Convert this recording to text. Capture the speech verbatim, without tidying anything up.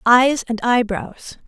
Eyes and eyebrows.